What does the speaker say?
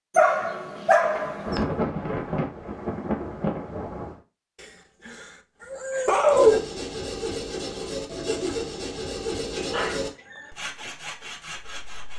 (no speech)